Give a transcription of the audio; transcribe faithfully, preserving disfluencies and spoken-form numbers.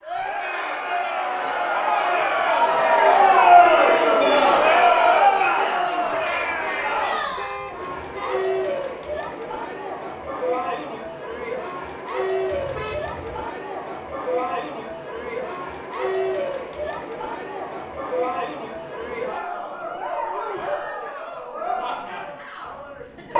(no speech)